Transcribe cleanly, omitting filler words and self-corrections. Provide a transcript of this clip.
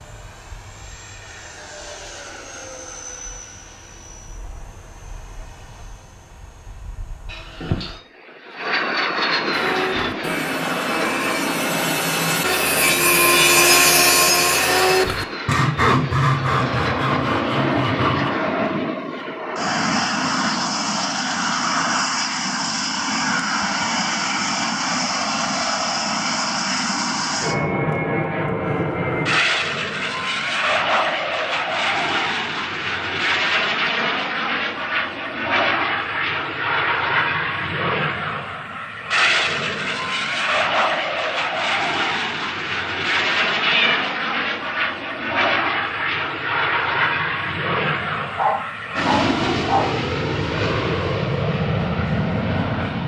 (no speech)